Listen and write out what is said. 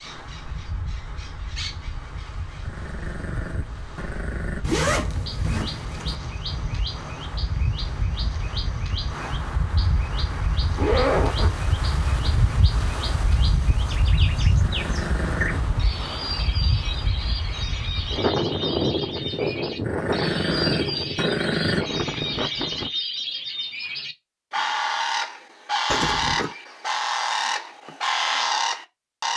(no speech)